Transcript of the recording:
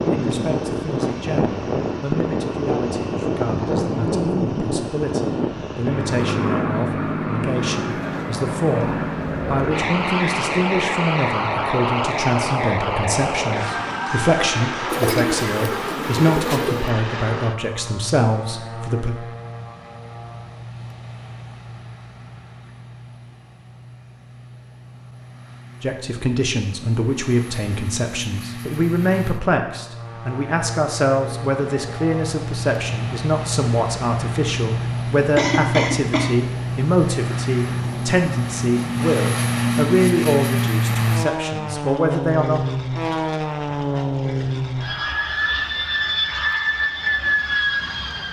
In respect to things in general, unlimited reality is regarded as the matter of all possibility. The limitation thereof, negation, is the form by which one thing is distinguished from another according to transcendental conceptions. Reflection, reflexio, is not occupied about objects themselves for the objective conditions under which we obtain conceptions. But we remain perplexed, and we ask ourselves whether this clearness of perception is not somewhat artificial, whether affectivity, emotivity, tendency, will are really all reduced to perceptions, or whether they are not.